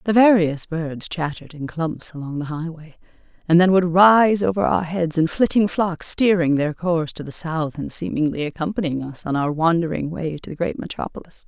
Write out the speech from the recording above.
The various birds chattered in clumps along the highway, and then would rise over our heads in flitting flocks, steering their course to the south and seemingly accompanying us on our wandering way to the great metropolis.